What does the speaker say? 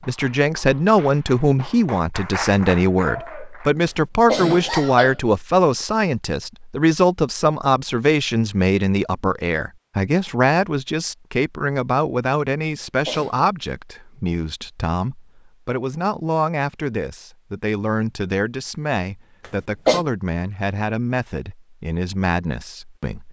Mr. Jenks had no one to whom he wanted to send any word, but Mr. Parker wished to wire to a fellow scientist the result of some observations made in the upper air. "I guess Rad was just capering about without any special object," mused Tom. But it was not long after this that they learned to their dismay that the colored man had had a method in his madness.